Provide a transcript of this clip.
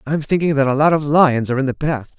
I'm thinking that a lot of lions are in the path.